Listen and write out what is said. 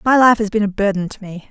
My life has been a burden to me.